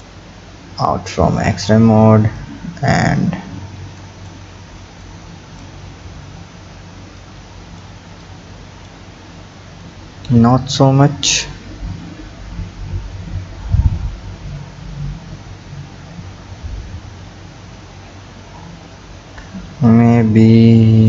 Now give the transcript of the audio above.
out from X-ray mode and not so much. Maybe